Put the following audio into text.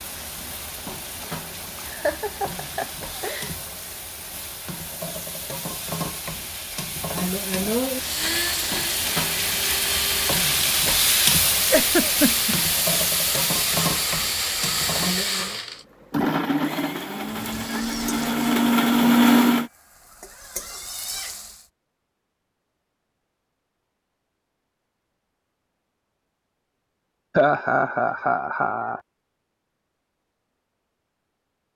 Halo-halo. Hahaha.